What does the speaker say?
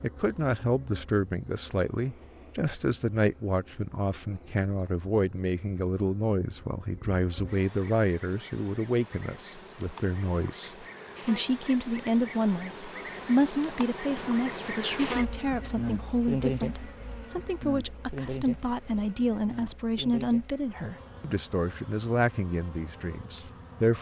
It could not help disturbing this slightly, just as the night watchman often cannot avoid making a little noise while he drives away the rioters who would awaken us with their noise. When she came to the end of one life, it must not be to face the next with the shrieking terror of something wholly different, something for which accustomed thought and ideal and aspiration had unfitted her. Distortion is lacking in these dreams. Therefore